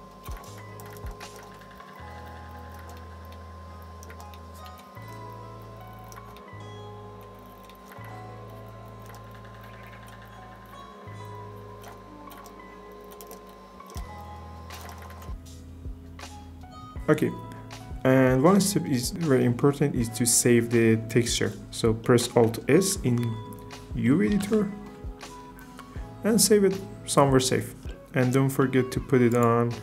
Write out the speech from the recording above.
Okay, and one step is very important, is to save the texture. So press Alt S in UV editor and save it somewhere safe. And don't forget to put it on